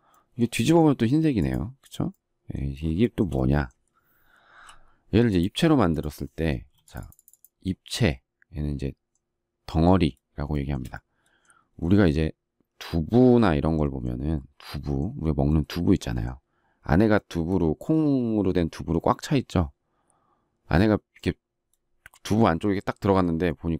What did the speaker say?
이게 뒤집어보면 또 흰색이네요. 그쵸? 이게 또 뭐냐? 얘를 이제 입체로 만들었을 때, 자, 입체, 얘는 이제 덩어리라고 얘기합니다. 우리가 이제 두부나 이런 걸 보면은, 두부, 우리가 먹는 두부 있잖아요. 안에가 두부로, 콩으로 된 두부로 꽉 차 있죠? 안에가 이렇게 두부 안쪽에 딱 들어갔는데, 보니까